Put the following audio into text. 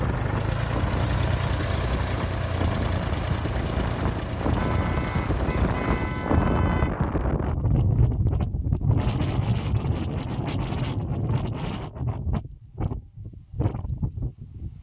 (no speech)